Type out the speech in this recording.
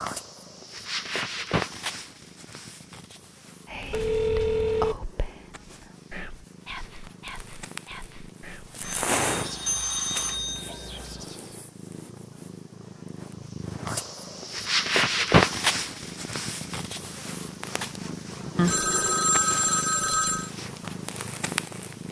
(no speech)